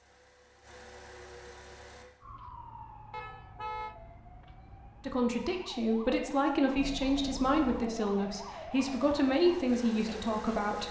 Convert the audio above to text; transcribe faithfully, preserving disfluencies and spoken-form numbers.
To contradict you, but it's like enough he's changed his mind with this illness. He's forgotten many things he used to talk about.